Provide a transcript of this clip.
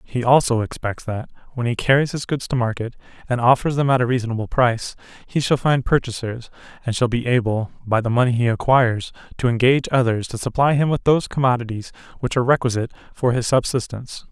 He also expects that, when he carries his goods to market and offers them at a reasonable price, he shall find purchasers, and shall be able, by the money he acquires, to engage others to supply him with those commodities which are requisite for his subsistence.